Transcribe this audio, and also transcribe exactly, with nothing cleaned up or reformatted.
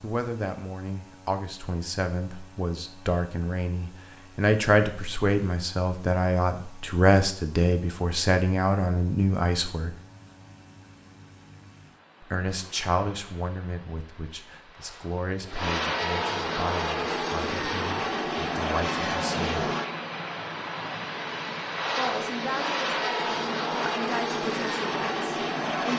The weather that morning, August twenty-seventh, was dark and rainy, and I tried to persuade myself that I ought to rest a day before setting out on a new ice work. Earnest, childish wonderment with which this glorious page of nature's body was contemplated was delightful to see.